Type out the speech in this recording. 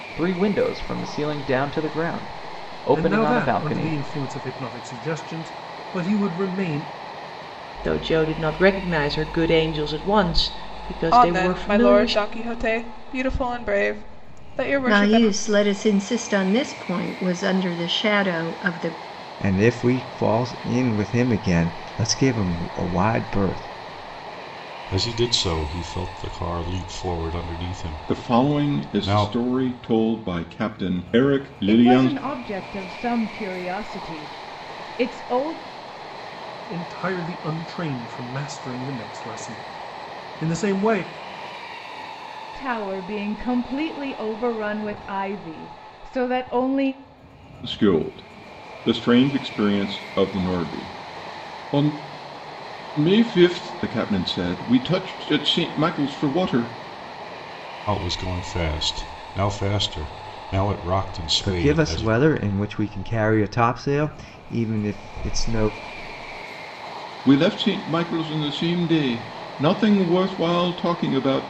3 windows from the ceiling down to the ground, opening on a balcony. Under the influence of hypnotic suggestions, but he would remain. Though Joe did not recognize her good angels at once, because they were familiar. My lord Don Quixote, beautiful and brave, let your worship. Naius, let us insist on this point, was under the shadow of the. And if we fall in with him again, let's give him a wide berth. As he did so, he felt the car leap forward underneath him. The following is a story told by Captain Eric Lillian. It was an object of some curiosity. It's old. Entirely untrained from mastering the next lesson. In the same way, tower being completely overrun with ivy, so that only Skjold, the strange experience of the Nordby. On May 5th, the captain said, we touched at St. Michael's for water. It was going fast, now faster. Now it rocked and swayed. But give us weather in which we can carry a topsail, even if it's no. We left St. Michael's on the same day. Nothing worthwhile talking about.